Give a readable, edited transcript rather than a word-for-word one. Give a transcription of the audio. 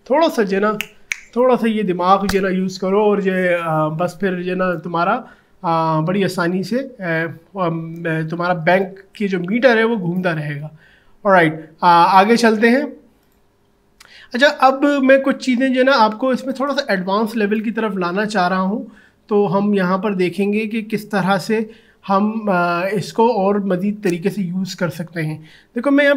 थोड़ा सा जो ना थोड़ा सा ये दिमाग जो ना यूज़ करो और जो बस फिर जो ना तुम्हारा बड़ी आसानी से तुम्हारा बैंक की जो मीटर है वो घूमता रहेगा। ऑलराइट, आगे चलते हैं। अच्छा, अब मैं कुछ चीज़ें जो ना आपको इसमें थोड़ा सा एडवांस लेवल की तरफ लाना चाह रहा हूँ। तो हम यहाँ पर देखेंगे कि किस तरह से हम इसको और मज़ीद तरीके से यूज़ कर सकते हैं। देखो मैं